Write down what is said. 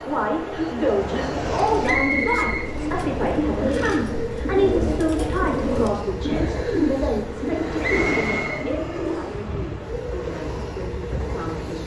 White soldiers all down the back, as if I had a hand, and it was so tight across the chest that I expected to see it.